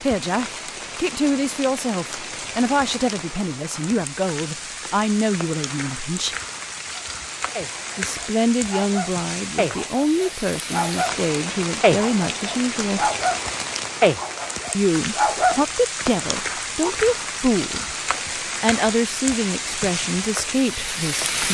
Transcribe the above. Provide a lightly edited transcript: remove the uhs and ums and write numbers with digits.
Here, Jack. Keep 2 of these for yourself. And if I should ever be penniless and you have gold, I know you will aid me in a pinch. Hey. The splendid young bride was the only person on the stage who looked very much as usual. Hey. You. What the devil? Don't be a fool. And other soothing expressions escaped this